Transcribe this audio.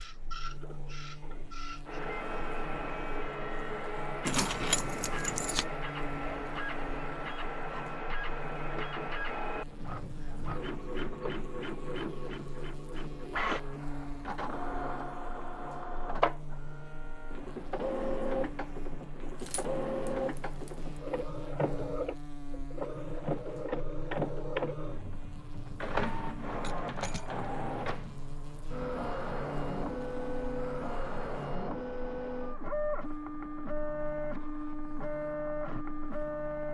(no speech)